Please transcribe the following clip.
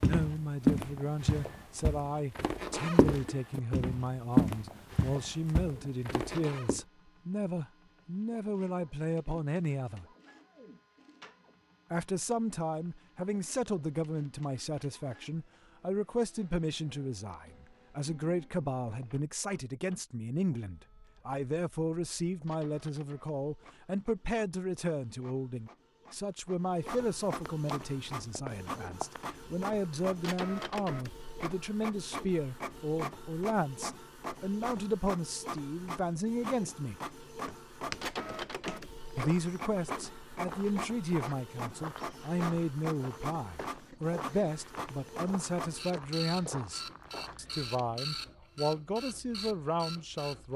No, my dear Fragrantia, said I, tenderly taking her in my arms, while she melted into tears. Never, never will I play upon any other. After some time, having settled the government to my satisfaction, I requested permission to resign, as a great cabal had been excited against me in England. I therefore received my letters of recall, and prepared to return to Old England. Such were my philosophical meditations as I advanced, when I observed a man in armour, with a tremendous spear, or lance, and mounted upon a steed advancing against me. To these requests, at the entreaty of my counsel, I made no reply, or at best but unsatisfactory answers. Divine, while goddesses around shall thrive.